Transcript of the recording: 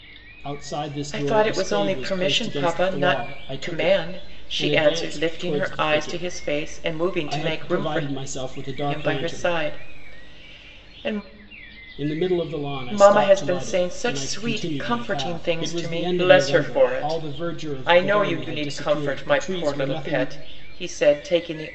Outside this door, I thought it was only permission, Papa, not command, she answered, lifting her eyes to his face and moving to make room for him by her side. And in the middle of the lawn, Mama has been saying such sweet, comforting things to me. Bless her for it. I know you need comfort, my poor little pet, he said, taking the